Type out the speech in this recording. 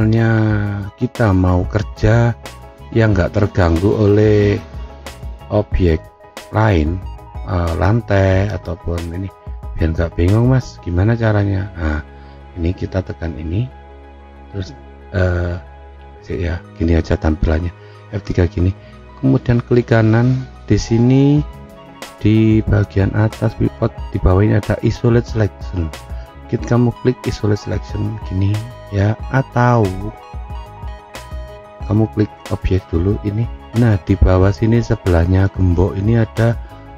kita mau kerja yang nggak terganggu oleh objek lain, lantai ataupun ini, biar nggak bingung mas gimana caranya. Nah ini kita tekan ini, terus ya gini aja tampilannya, F3 gini, kemudian klik kanan di sini di bagian atas pivot di bawah ini ada isolate selection. Kamu klik isolate selection gini ya, atau kamu klik objek dulu ini. Nah di bawah sini sebelahnya gembok ini ada